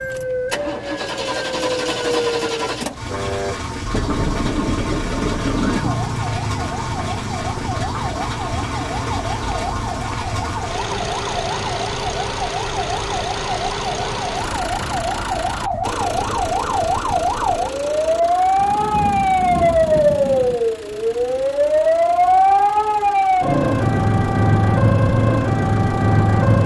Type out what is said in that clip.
(no speech)